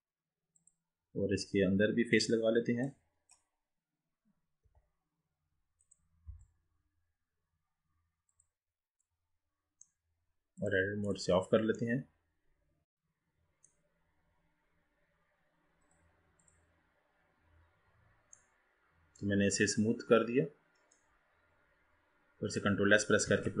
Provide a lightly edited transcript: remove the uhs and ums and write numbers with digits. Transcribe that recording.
और इसके अंदर भी फेस लगा लेते हैं। और एडिट मोड से ऑफ कर लेते हैं। तो मैंने इसे स्मूथ कर दिया और इसे कंट्रोल एस प्रेस करके